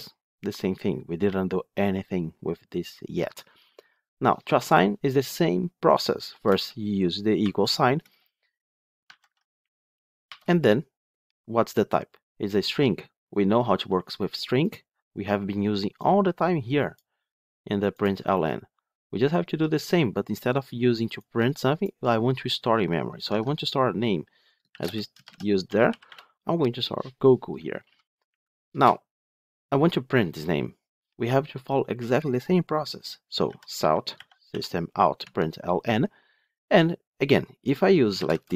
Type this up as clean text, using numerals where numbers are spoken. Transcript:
the same thing. We didn't do anything with this yet. Now, to assign is the same process. First, you use the equal sign. And then, what's the type? It's a string. We know how to work with string. We have been using all the time here in the println. We just have to do the same, but instead of using to print something, I want to store in memory. So I want to store a name. As we used there, I'm going to store Goku here. Now, I want to print this name. We have to follow exactly the same process. So, salt system out println. And again, if I use like